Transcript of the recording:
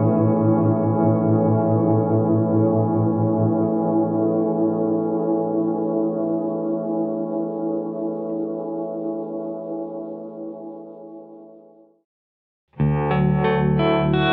(no speech)